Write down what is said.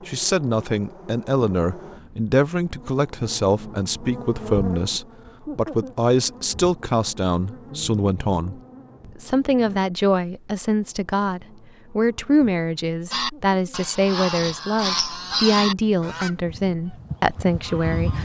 She said nothing, and Eleanor, endeavoring to collect herself and speak with firmness, but with eyes still cast down, soon went on. Something of that joy ascends to God. Where true marriage is, that is to say where there is love, the ideal enters in. That sanctuary